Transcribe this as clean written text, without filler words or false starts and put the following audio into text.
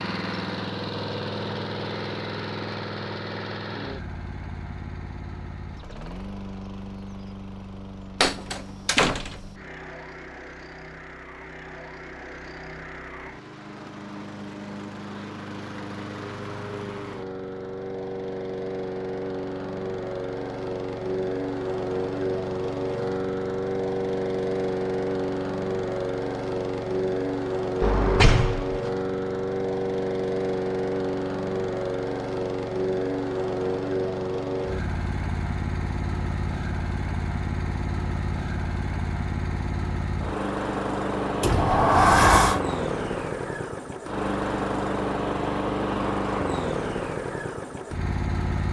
(no speech)